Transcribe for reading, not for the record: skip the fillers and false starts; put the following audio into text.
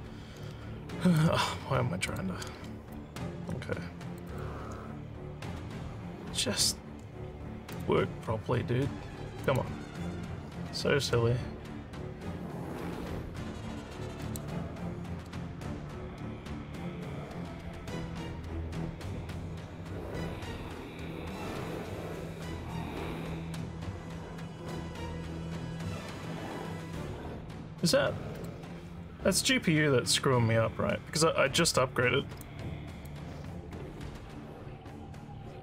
Why am I trying to... Okay. Just work properly, dude. Come on. So silly. Is that... That's GPU that's screwing me up, right? Because I just upgraded.